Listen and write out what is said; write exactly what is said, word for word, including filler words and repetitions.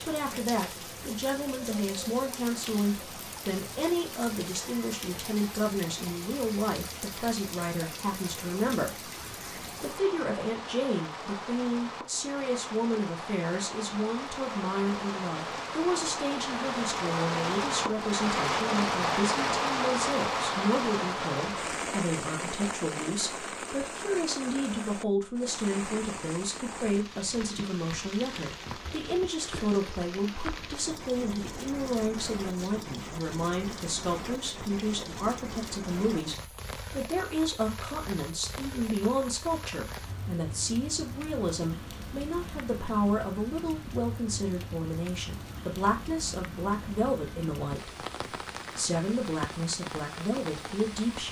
But after that, the gentleman behaves more handsomely than any of the distinguished lieutenant governors in real life the present writer happens to remember. The figure of Aunt Jane, the clean, serious woman of affairs, is one to admire and love. There was a stage in her history when the latest representation of the Byzantine mosaics, nobly encoded, having architectural use, but curious indeed to behold from the standpoint of those who crave a sensitive emotional record. The Imagist photoplay will put discipline into the inner ranks of the enlightened and remind the sculptors, painters, and architects of the movies that there is a continence even beyond sculpture, and that seas of realism may not have the power of a little well-considered elimination. The blackness of black velvet in the light. Seven, the blackness of black velvet in a deep